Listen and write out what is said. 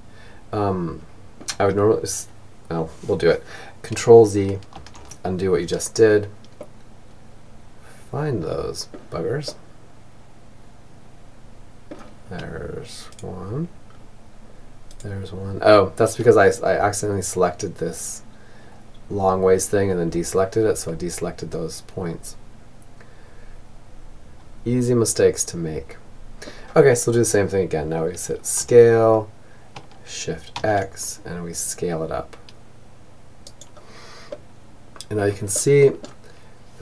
I would normally, well, we'll do it. Control Z, undo what you just did. Find those buggers. There's one. There's one. Oh, that's because I accidentally selected this long ways thing and then deselected it, so I deselected those points. Easy mistakes to make. Okay, so we'll do the same thing again. Now we hit scale, Shift X, and we scale it up. And now you can see